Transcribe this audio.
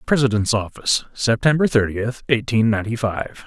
President's Office, September 30th, 1895.